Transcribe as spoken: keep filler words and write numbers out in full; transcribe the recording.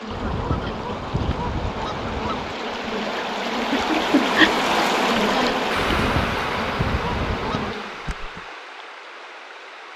(no speech)